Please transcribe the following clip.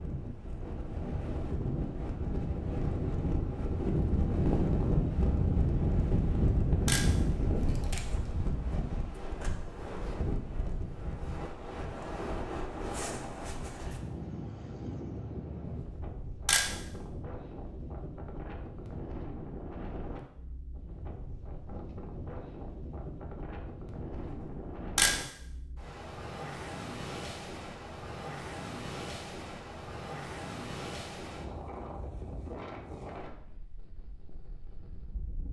(no speech)